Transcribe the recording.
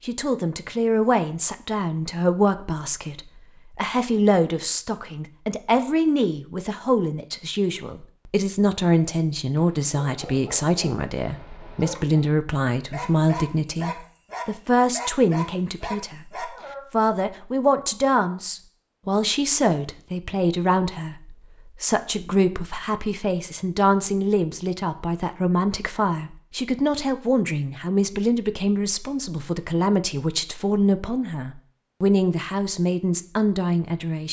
She told them to clear away and sat down to her work-basket, a heavy load of stocking and every knee with a hole in it as usual. "It is not our intention or desire to be exciting, my dear," Miss Belinda replied with mild dignity. The first twin came to Peter. "Father, we want to dance." While she sewed, they played around her. Such a group of happy faces and dancing limbs lit up by that romantic fire. She could not help wondering how Miss Belinda became responsible for the calamity which had fallen upon her, winning the housemaid's undying adoration.